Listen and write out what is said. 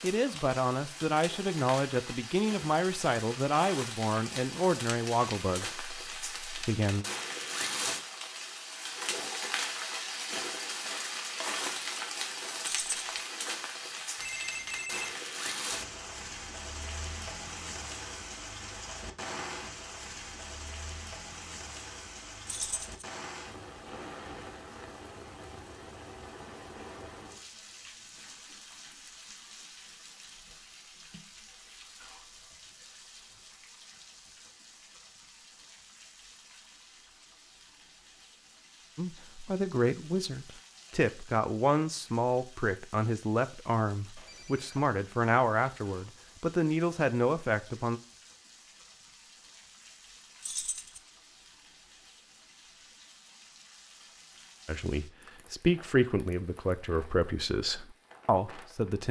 It is but honest that I should acknowledge at the beginning of my recital that I was born an ordinary Wogglebug. Begin. By the great wizard. Tip got one small prick on his left arm, which smarted for an hour afterward, but the needles had no effect upon... Actually, speak frequently of the collector of prepuces. Oh, said the